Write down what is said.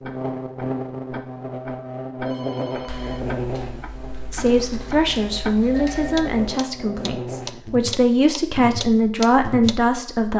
Saves the threshers from rheumatism and chest complaints, which they used to catch in the draught and dust of the